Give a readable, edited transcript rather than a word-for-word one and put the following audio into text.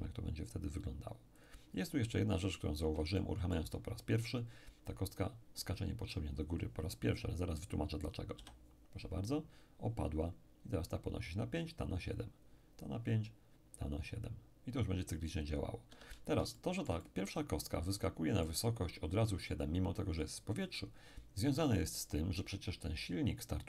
jak to będzie wtedy wyglądało. Jest tu jeszcze jedna rzecz, którą zauważyłem, uruchamiając to po raz pierwszy. Ta kostka skacze niepotrzebnie do góry po raz pierwszy, ale zaraz wytłumaczę dlaczego. Proszę bardzo, opadła i teraz ta podnosi się na 5, ta na 7, ta na 5, ta na 7. I to już będzie cyklicznie działało. Teraz to, że ta pierwsza kostka wyskakuje na wysokość od razu 7, mimo tego, że jest w powietrzu, związane jest z tym, że przecież ten silnik startuje